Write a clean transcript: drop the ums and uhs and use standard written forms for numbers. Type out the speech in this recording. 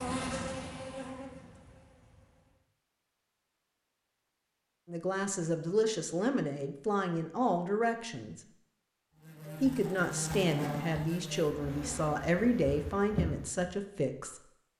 The glasses of delicious lemonade flying in all directions. He could not stand it to have these children he saw every day find him in such a fix.